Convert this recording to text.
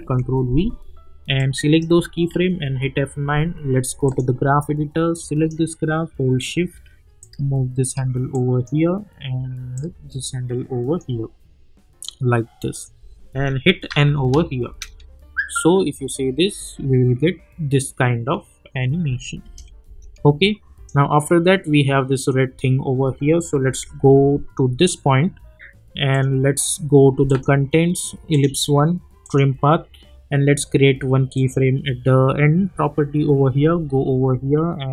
Ctrl V and select those keyframe and hit F9. Let's go to the graph editor, select this graph, hold shift, move this handle over here and this handle over here like this, and hit N over here. So if you say this, we will get this kind of animation. Okay, now after that we have this red thing over here, so let's go to this point and let's go to the contents, ellipse 1, trim path, and let's create one keyframe at the end property over here. Go over here and